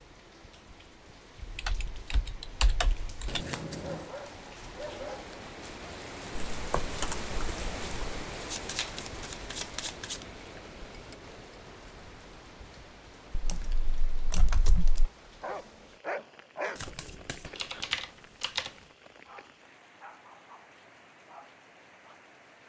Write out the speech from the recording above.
(no speech)